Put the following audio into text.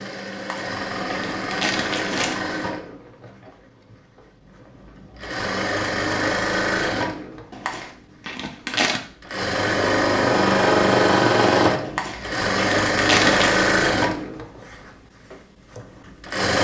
(no speech)